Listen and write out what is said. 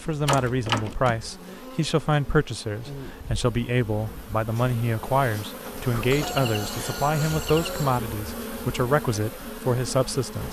offers them at a reasonable price, he shall find purchasers, and shall be able, by the money he acquires, to engage others to supply him with those commodities which are requisite for his subsistence.